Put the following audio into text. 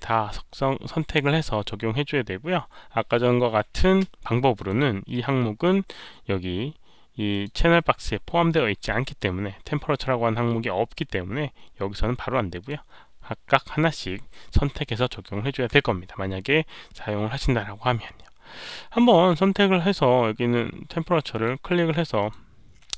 다 선택을 해서 적용해 줘야 되고요. 아까 전과 같은 방법으로는 이 항목은 여기 이 채널 박스에 포함되어 있지 않기 때문에 템퍼러처라고 하는 항목이 없기 때문에 여기서는 바로 안 되고요. 각각 하나씩 선택해서 적용을 해줘야 될 겁니다. 만약에 사용을 하신다라고 하면요. 한번 선택을 해서 여기는 템퍼러처를 클릭을 해서